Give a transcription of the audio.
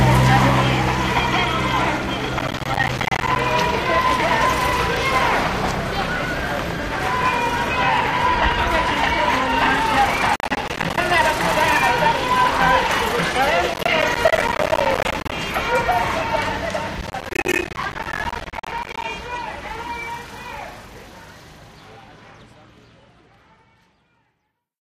(no speech)